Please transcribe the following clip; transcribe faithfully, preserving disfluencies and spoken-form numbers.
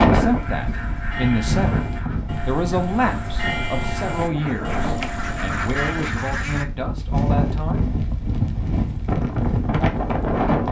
except that, in the south, there was a lapse of several years. And where was the volcanic dust all that time?